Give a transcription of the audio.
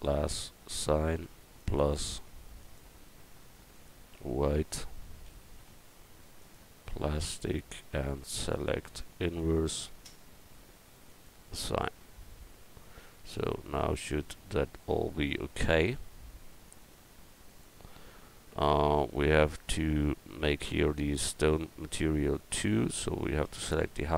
plus sine plus white plastic and select inverse sine. So now should that all be okay. We have to make here the stone material 2, so we have to select the